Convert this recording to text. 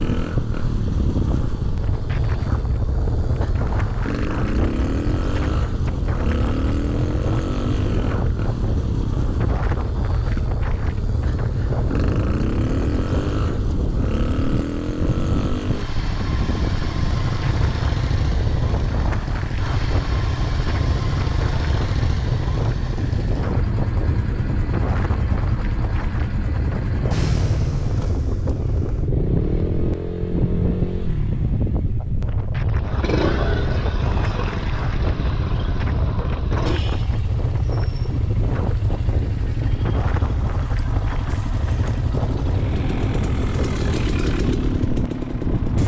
(no speech)